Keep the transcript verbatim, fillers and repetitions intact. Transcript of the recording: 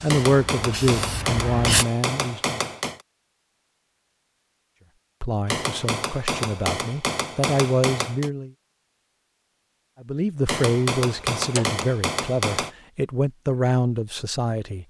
and the work of the good and wise man is done. Replying to some question about me, that I was merely... I believe the phrase was considered very clever. It went the round of society,